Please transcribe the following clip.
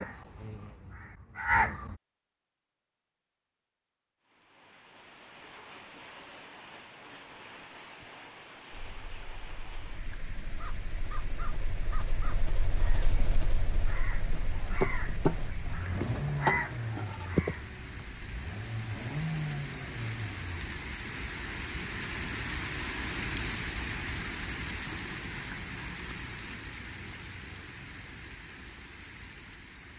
(no speech)